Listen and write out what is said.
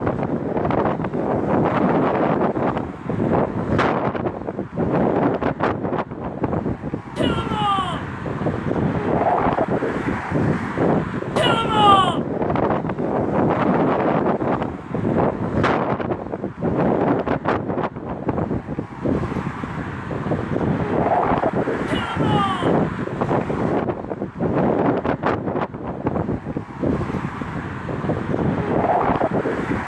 (no speech)